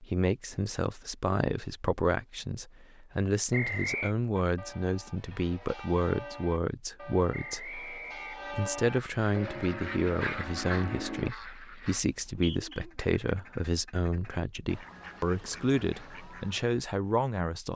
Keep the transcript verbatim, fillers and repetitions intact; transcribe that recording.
He makes himself the spy of his proper actions, and listening to his own words knows them to be but words, words, words. Instead of trying to be the hero of his own history, he seeks to be the spectator of his own tragedy. Or excluded, and shows how wrong Aristotle